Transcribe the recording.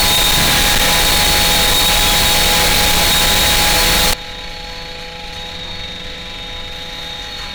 (no speech)